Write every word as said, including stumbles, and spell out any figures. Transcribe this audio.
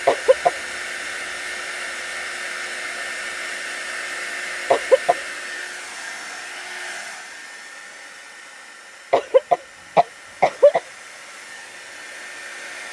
(no speech)